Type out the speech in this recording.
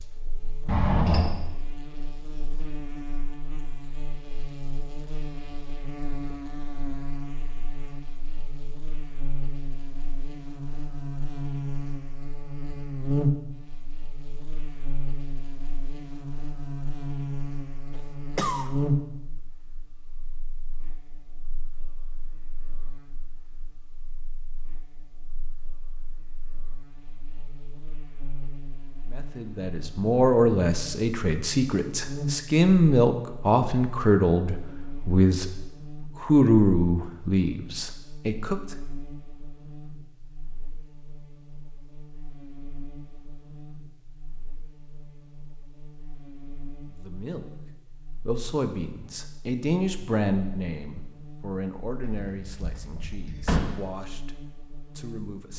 Method that is more or less a trade secret. Skim milk often curdled with kururu leaves. A cooked milk of soybeans, a Danish brand name for an ordinary slicing cheese, washed to remove a